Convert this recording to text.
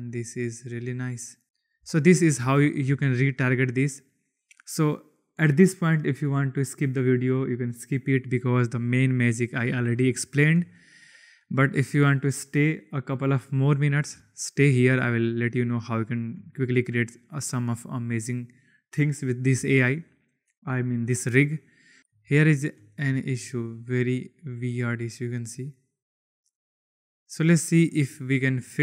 This is really nice. So this is how you can retarget this. So at this point, if you want to skip the video, you can skip it because the main magic I already explained. But if you want to stay a couple of more minutes, stay here. I will let you know how you can quickly create some of amazing things with this AI. I mean this rig. Here is an issue, very weird issue you can see. So let's see if we can fix